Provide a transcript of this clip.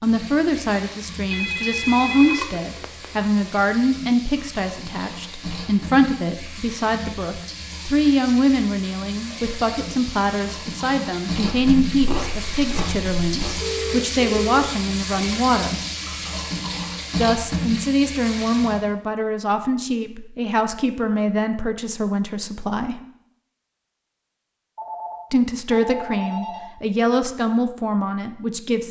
On the further side of the stream stood a small homestead, having a garden and pigsties attached. In front of it, beside the brook, 3 young women were kneeling, with buckets and platters beside them containing heaps of pigs' chitterlings, which they were washing in the running water. Thus, in cities during warm weather, butter is often cheap. A housekeeper may then purchase her winter supply. To stir the cream, a yellow scum will form on it, which gives